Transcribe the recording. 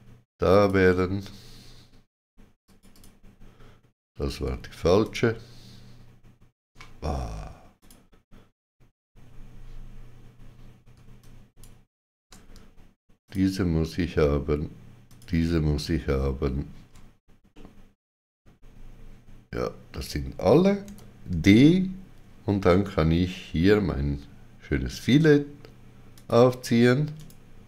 da wären. Das war die falsche. Diese muss ich haben. Diese muss ich haben. Ja, das sind alle. D. Und dann kann ich hier mein schönes Filet aufziehen.